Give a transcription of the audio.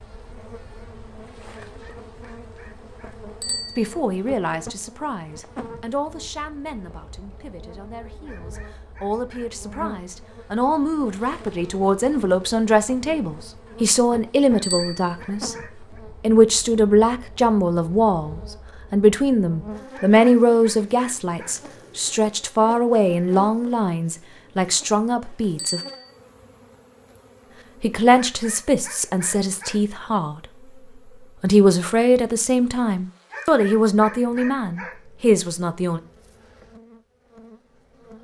Before he realized his surprise, and all the sham men about him pivoted on their heels. All appeared surprised, and all moved rapidly towards envelopes on dressing tables. He saw an illimitable darkness, in which stood a black jumble of walls, and between them the many rows of gaslights stretched far away in long lines like strung-up beads of... He clenched his fists and set his teeth hard, and he was afraid at the same time. Surely he was not the only man. His was not the only...